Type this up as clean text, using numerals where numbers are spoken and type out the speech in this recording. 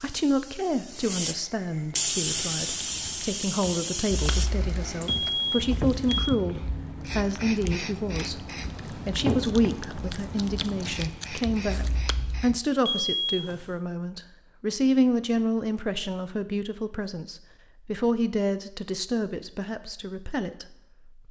"I do not care to understand," she replied, taking hold of the table to steady herself, for she thought him cruel, as indeed he was, and she was weak with her indignation, came back, and stood opposite to her for a moment, receiving the general impression of her beautiful presence before he dared to disturb it, perhaps to repel it.